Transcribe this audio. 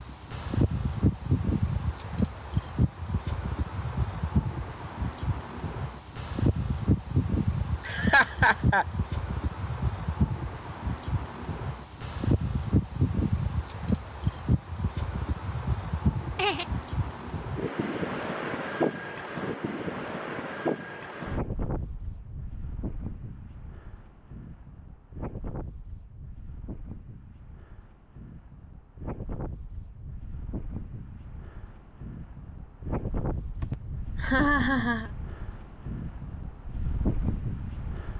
(no speech)